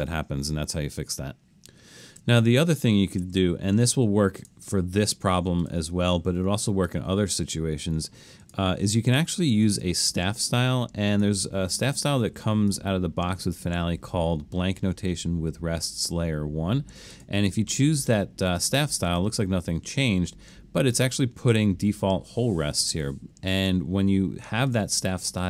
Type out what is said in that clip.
that happens, and that's how you fix that. Now, the other thing you could do, and this will work for this problem as well, but it'll also work in other situations, is you can actually use a staff style, and there's a staff style that comes out of the box with Finale called Blank Notation with Rests Layer 1. And if you choose that staff style, it looks like nothing changed, but it's actually putting default whole rests here. And when you have that staff style